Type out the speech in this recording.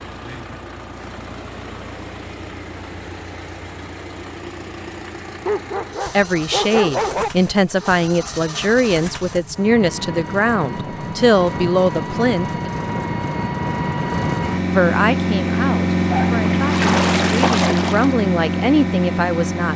every shade, intensifying its luxuriance with its nearness to the ground, till below the plinth. For I came out, for I thought you must be raving and grumbling like anything if I was not